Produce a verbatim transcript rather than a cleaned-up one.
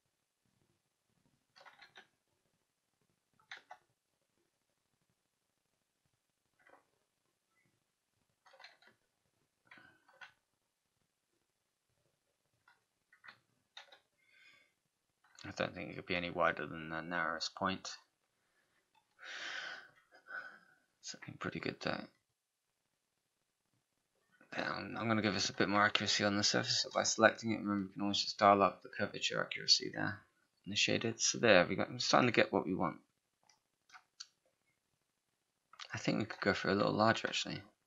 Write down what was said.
I don't think it could be any wider than the narrowest point. It's looking pretty good though. Down. I'm going to give us a bit more accuracy on the surface by selecting it. Remember, we can always just dial up the curvature accuracy there and the shaded. So there we go. I'm starting to get what we want. I think we could go for a little larger actually.